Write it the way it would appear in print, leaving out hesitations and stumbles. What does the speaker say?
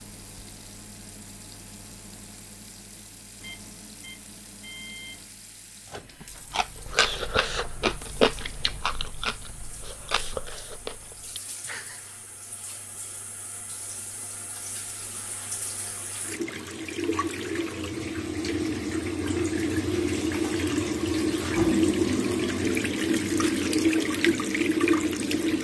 (no speech)